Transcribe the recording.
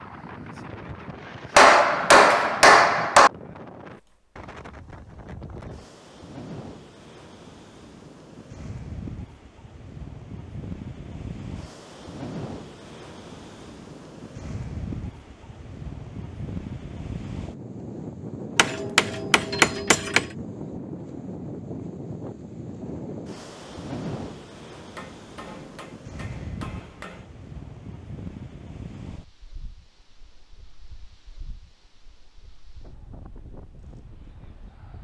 (no speech)